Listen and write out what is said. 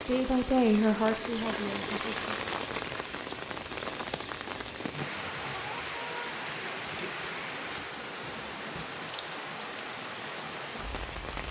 Day by day, her heart grew heavier with his sorrow.